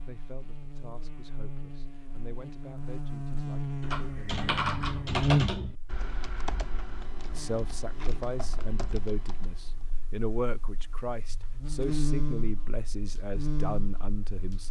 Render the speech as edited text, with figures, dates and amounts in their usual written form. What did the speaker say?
They felt that the task was hopeless, and they went about their duties like self-sacrifice and devotedness, in a work which Christ so signally blesses as done unto himself.